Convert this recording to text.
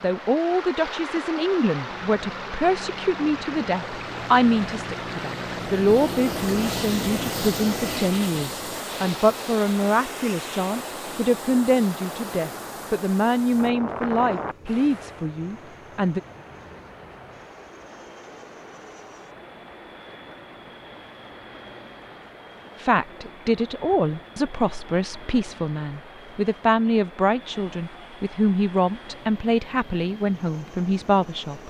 Though all the duchesses in England were to persecute me to the death, I mean to stick to them. The law bids me send you to prison for 10 years, and but for a miraculous chance could have condemned you to death. But the man you maimed for life pleads for you, and the... Fact did it all. He was a prosperous, peaceful man, with a family of bright children with whom he romped and played happily when home from his barber shop.